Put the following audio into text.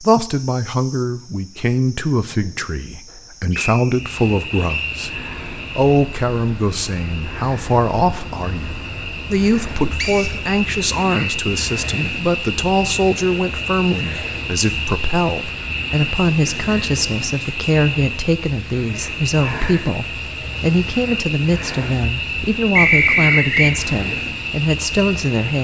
Exhausted by hunger, we came to a fig tree, and found it full of grubs. "O Karam Gosain, how far off are you?" The youth put forth anxious arms to assist him, but the tall soldier went firmly, as if propelled. And upon his consciousness of the care he had taken of these, his own people, and he came into the midst of them, even while they clamored against him, and had stones in their hands,